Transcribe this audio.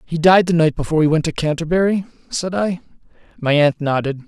"He died the night before we went to Canterbury?" said I. My aunt nodded.